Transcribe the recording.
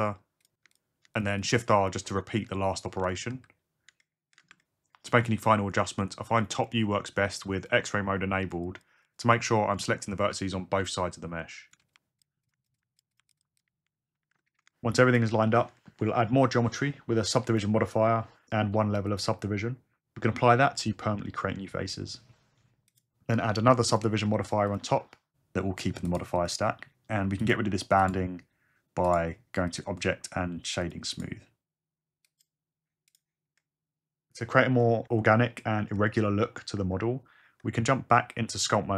and then Shift-R just to repeat the last operation. To make any final adjustments, I find top view works best with X-ray mode enabled to make sure I'm selecting the vertices on both sides of the mesh. Once everything is lined up, we'll add more geometry with a subdivision modifier and one level of subdivision. We can apply that to permanently create new faces. Then add another subdivision modifier on top that will keep in the modifier stack, and we can get rid of this banding by going to Object and Shading Smooth. To create a more organic and irregular look to the model, we can jump back into Sculpt mode